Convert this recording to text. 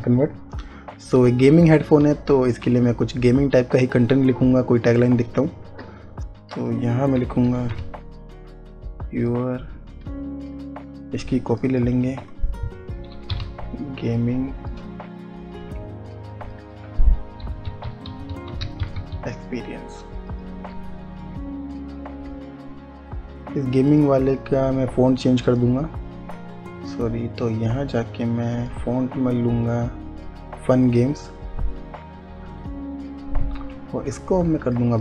Convert. सो एक gaming headphone है, तो इसके लिए मैं कुछ गेमिंग टाइप का ही कंटेंट लिखूँगा। कोई टैगलाइन लिखता हूँ, तो यहाँ मैं लिखूँगा योर, इसकी कॉपी ले लेंगे, गेमिंग एक्सपीरियंस। इस गेमिंग वाले का मैं फ़ॉन्ट चेंज कर दूंगा, सॉरी। तो यहाँ जाके मैं फ़ॉन्ट में लूँगा फन गेम्स और इसको मैं कर दूंगा